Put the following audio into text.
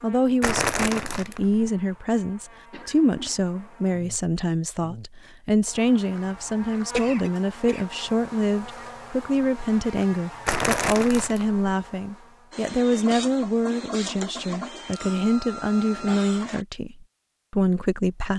Although he was quite at ease in her presence, too much so, Mary sometimes thought, and strangely enough sometimes told him in a fit of short-lived, quickly repented anger that always set him laughing, yet there was never a word or gesture that could hint of undue familiarity. One quickly passed